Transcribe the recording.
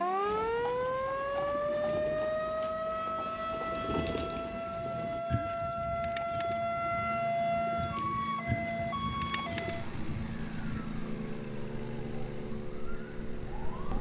(no speech)